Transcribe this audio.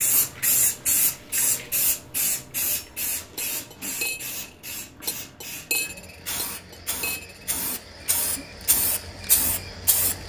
(no speech)